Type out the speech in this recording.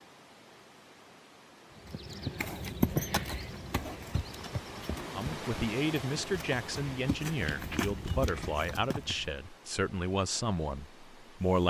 With the aid of Mr. Jackson, the engineer, wheeled the butterfly out of its shed. Certainly was someone. More